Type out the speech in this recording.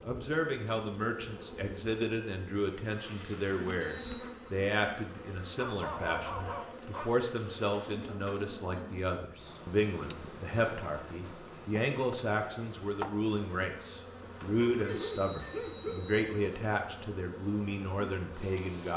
Observing how the merchants exhibited and drew attention to their wares, they acted in a similar fashion to force themselves into notice like the others. Of England, the Heptarchy, the Anglo-Saxons were the ruling race, rude and stubborn, and greatly attached to their gloomy northern pagan gods.